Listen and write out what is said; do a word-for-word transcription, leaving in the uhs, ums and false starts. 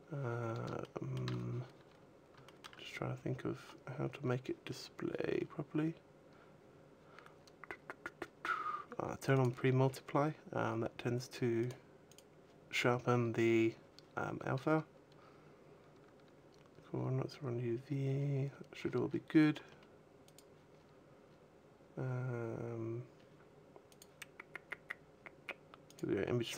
Um, just trying to think of how to make it display properly. Uh, turn on pre-multiply, um, that tends to sharpen the um, alpha. Coordinates are on U V, that should all be good. Um, here we go, image